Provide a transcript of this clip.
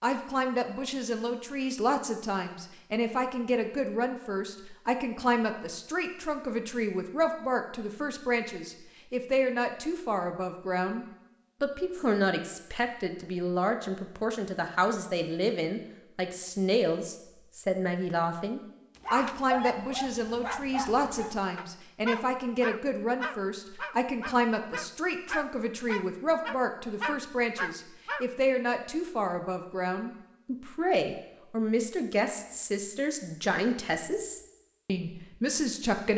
I've climbed up bushes and low trees lots of times, and if I can get a good run first, I can climb up the straight trunk of a tree with rough bark to the first branches, if they are not too far above ground." "But people are not expected to be large in proportion to the houses they live in, like snails," said Maggie, laughing. "I've climbed up bushes and low trees lots of times, and if I can get a good run first, I can climb up the straight trunk of a tree with rough bark to the first branches, if they are not too far above ground." "Pray, are Mr. Guest's sisters giantesses?" "Mrs. Chuck and